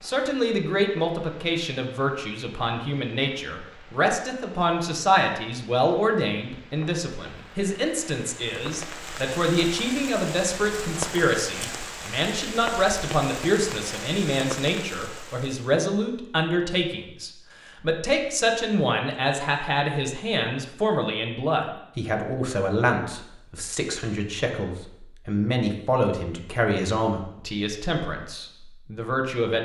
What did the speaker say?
Certainly the great multiplication of virtues upon human nature resteth upon societies well ordained and disciplined. His instance is, that for the achieving of a desperate conspiracy, man should not rest upon the fierceness of any man's nature or his resolute undertakings, but take such an one as hath had his hands formerly in blood. He had also a lance of 600 shekels, and many followed him to carry his armour. T is temperance, the virtue of